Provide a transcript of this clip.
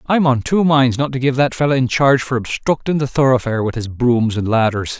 I'm on two minds not to give that fella in charge for obstructing the thoroughfare with his brooms and ladders.